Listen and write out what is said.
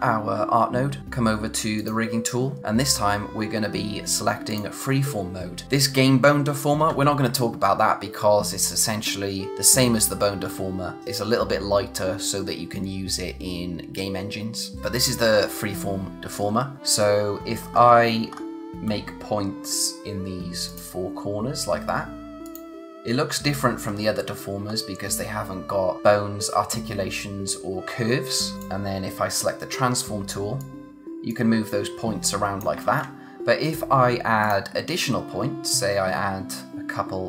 our art node, come over to the rigging tool, and this time we're going to be selecting freeform mode. This game bone deformer, we're not going to talk about that because it's essentially the same as the bone deformer. It's a little bit lighter so that you can use it in game engines, but this is the freeform deformer. So if I make points in these 4 corners like that, it looks different from the other deformers because they haven't got bones, articulations, or curves. And then if I select the transform tool, you can move those points around like that. But if I add additional points, say I add a couple